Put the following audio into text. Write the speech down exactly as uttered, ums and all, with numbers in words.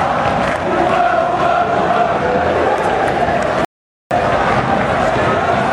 (no speech)